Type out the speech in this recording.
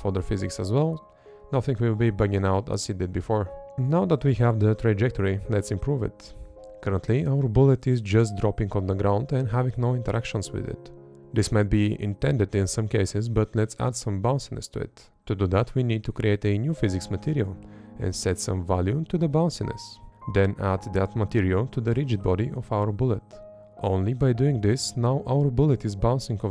further physics as well. Nothing will be bugging out as it did before. Now that we have the trajectory, let's improve it. Currently, our bullet is just dropping on the ground and having no interactions with it. This might be intended in some cases, but let's add some bounciness to it. To do that, we need to create a new physics material and set some value to the bounciness. Then add that material to the rigid body of our bullet. Only by doing this, now our bullet is bouncing off